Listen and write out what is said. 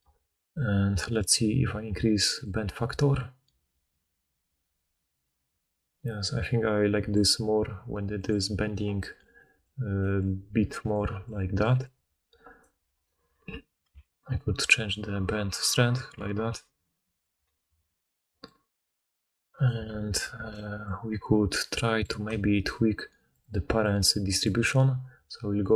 And let's see if I increase bend factor. Yes, I think I like this more when it is bending a bit more like that. I could change the bend strength like that. And we could try to maybe tweak the parents distribution. So we'll go